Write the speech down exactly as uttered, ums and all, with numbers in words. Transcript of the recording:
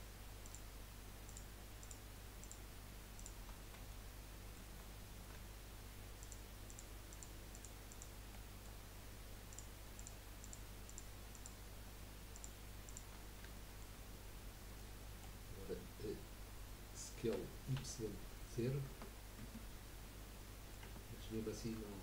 Skill Y zero. Deixa eu ver assim não.